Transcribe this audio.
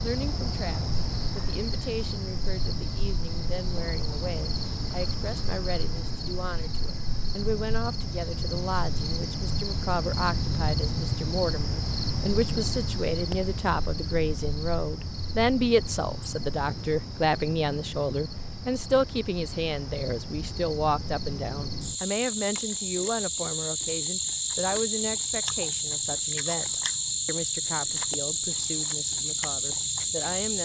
Learning from Travis that the invitation referred to the evening then wearing away, I expressed my readiness to do honour to it, and we went off together to the lodging which Mr. Micawber occupied as Mr. Mortimer, and which was situated near the top of the Gray's Inn Road. "Then be it so," said the doctor, clapping me on the shoulder, and still keeping his hand there as we still walked up and down. "I may have mentioned to you on a former occasion that I was in expectation of such an event. Mr. Copperfield," pursued Mrs. Micawber, "that I am